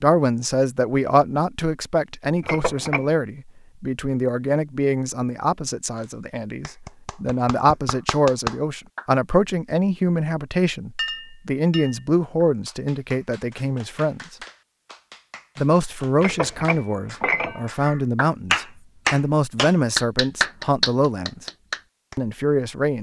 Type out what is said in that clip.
Darwin says that we ought not to expect any closer similarity between the organic beings on the opposite sides of the Andes than on the opposite shores of the ocean. On approaching any human habitation, the Indians blew horns to indicate that they came as friends. The most ferocious carnivores are found in the mountains, and the most venomous serpents haunt the lowlands. In furious rain,